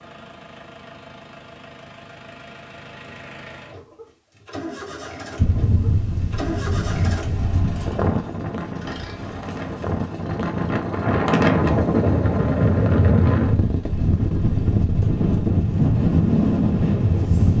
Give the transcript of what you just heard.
(no speech)